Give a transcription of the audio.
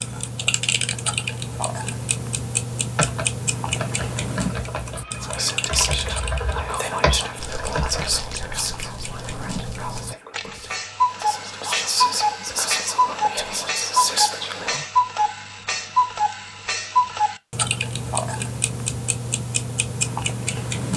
(no speech)